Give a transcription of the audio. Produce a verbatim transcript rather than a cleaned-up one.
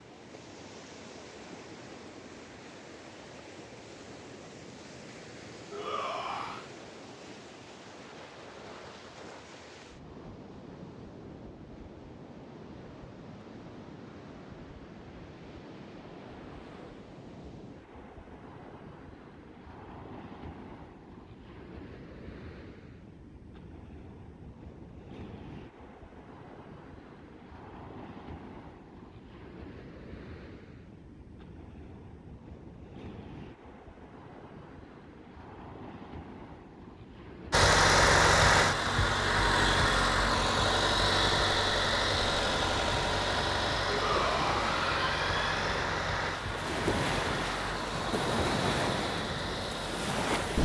(no speech)